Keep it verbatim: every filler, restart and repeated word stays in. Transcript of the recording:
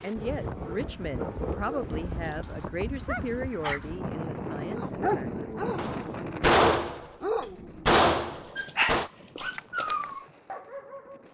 And yet, rich men probably have a greater superiority in the science and practice.